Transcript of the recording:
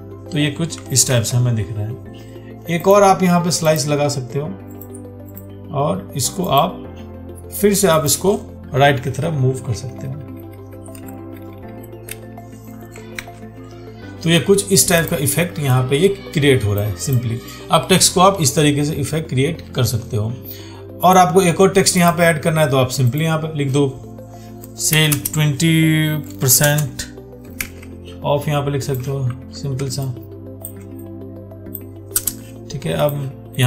तो ये कुछ इस टाइप से हमें दिख रहा है। एक और आप यहाँ पे स्लाइस लगा सकते हो और इसको आप फिर से आप इसको राइट की तरफ मूव कर सकते हो। तो ये कुछ इस टाइप का इफेक्ट यहाँ पे ये क्रिएट हो रहा है सिंपली। अब टेक्स्ट को आप इस तरीके से इफेक्ट क्रिएट कर सकते हो। और आपको एक और टेक्स्ट यहाँ पे ऐड करना है तो आप सिंपली यहाँ पे लिख दो सेल 20% ऑफ, यहाँ पे लिख सकते हो सिंपल सा। ठीक है, अब